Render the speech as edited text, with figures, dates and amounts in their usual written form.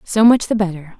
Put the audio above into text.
So much the better.